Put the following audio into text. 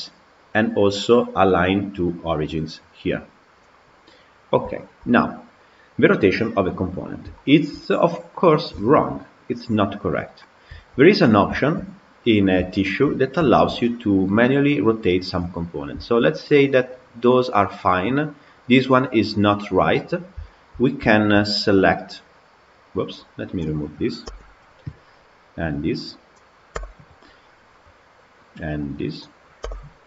and also align two origins here. Okay, now the rotation of a component. It's of course wrong, it's not correct. There is an option in a tissue that allows you to manually rotate some components. So let's say that those are fine, this one is not right. We can select, whoops, let me remove this, and this, and this,